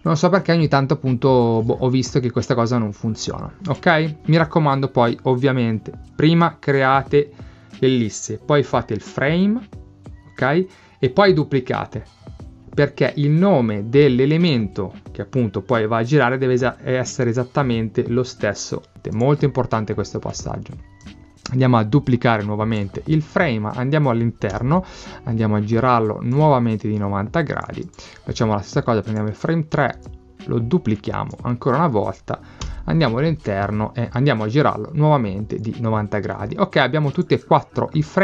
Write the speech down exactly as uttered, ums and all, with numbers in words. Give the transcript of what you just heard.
Non so perché ogni tanto appunto boh, ho visto che questa cosa non funziona, ok? Mi raccomando, poi ovviamente prima create l'ellisse, poi fate il frame, ok? E poi duplicate, perché il nome dell'elemento che appunto poi va a girare deve es- essere esattamente lo stesso. È molto importante questo passaggio. Andiamo a duplicare nuovamente il frame, andiamo all'interno, andiamo a girarlo nuovamente di novanta gradi, facciamo la stessa cosa, prendiamo il frame tre, lo duplichiamo ancora una volta, andiamo all'interno e andiamo a girarlo nuovamente di novanta gradi. Ok, abbiamo tutti e quattro i frame